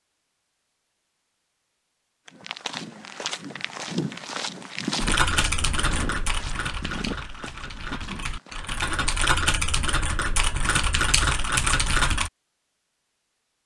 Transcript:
(no speech)